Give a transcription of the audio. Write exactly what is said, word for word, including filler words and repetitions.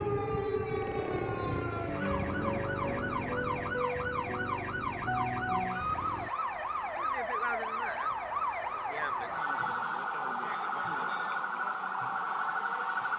Siapa sih?